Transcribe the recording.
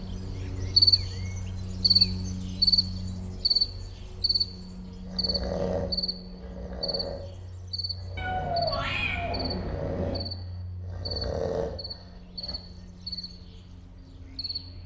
(no speech)